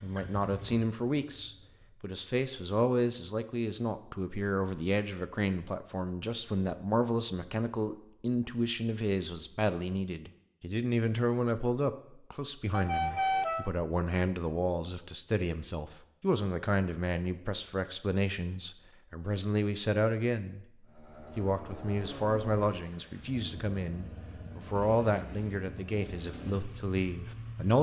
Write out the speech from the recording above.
I might not have seen him for weeks, but his face was always as likely as not to appear over the edge of a crane platform just when that marvelous mechanical intuition of his was badly needed. He didn't even turn when I pulled up, close behind him. He put out one hand to the wall as if to steady himself. He wasn't the kind of man you press for explanations, and presently we set out again. He walked with me as far as my lodgings, refused to come in, but for all that lingered at the gate as if loath to leave.